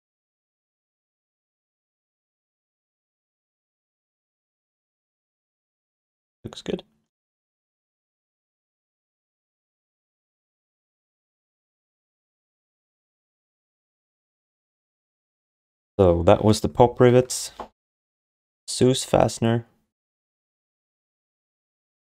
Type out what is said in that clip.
Looks good. So that was the pop rivets, Zeus fastener,